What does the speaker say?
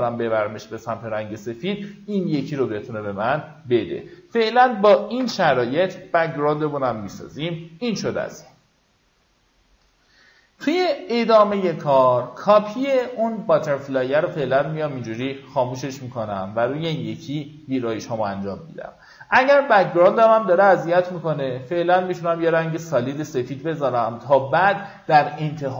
ببرمش به سمت رنگ سفید، این یکی رو بتونه به من بده. فعلا با این شرایط بک‌گراندمون هم میسازیم. این شده از این. توی ادامه کار کاپی اون باترفلای رو فعلا میام اینجوری خاموشش میکنم و روی این یکی ویرایش هامو انجام میدم. اگر بک‌گراندم هم داره اذیت میکنه، فعلا میتونم یه رنگ سالید سفید بذارم تا بعد در انتها